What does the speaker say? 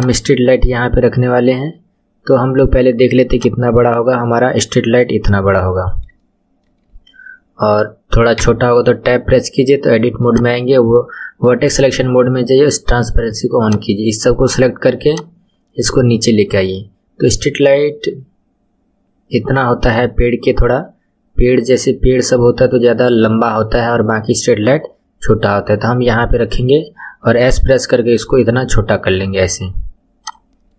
हम street light यहाँ पे रखने वाले हैं, तो हम लोग पहले देख लेते कितना बड़ा होगा। हमारा स्ट्रीट लाइट इतना बड़ा होगा और थोड़ा छोटा होगा तो टैब प्रेस कीजिए तो एडिट मोड में आएंगे, वो वर्टेक्स सिलेक्शन मोड में जाइए, उस ट्रांसपेरेंसी को ऑन कीजिए, इस सब को सिलेक्ट करके इसको नीचे लेके आइए। तो स्ट्रीट लाइट इतना होता है पेड़ के, थोड़ा पेड़ जैसे पेड़ सब होता है तो ज़्यादा लंबा होता है और बाकी स्ट्रीट लाइट छोटा होता है। तो हम यहाँ पे रखेंगे और एस प्रेस करके इसको इतना छोटा कर लेंगे ऐसे।